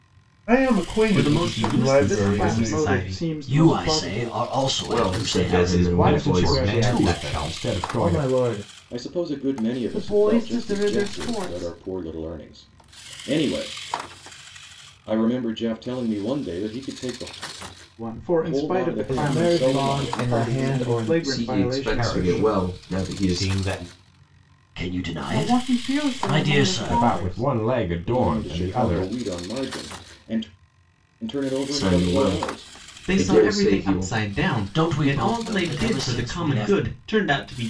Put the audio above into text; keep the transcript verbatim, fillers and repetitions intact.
I am acquainted with the most library. Seems you, I say, are also well, able to say as in the employees of man instead of crowing. Oh my lord. I suppose a good many of us have just dejected about our poor little earnings. Anyway, I remember Jeff telling me one day that he could take the one for in spite of the marriage laws in the hand or flagrant violation. He expects to get well now that he is seeing that. Can you deny it? What he feels my dear sir, about with one leg adorned and the other weed on margin, and and turn it over in the well. They saw everything upside down. Don't we? And all they did for the common good turned out to be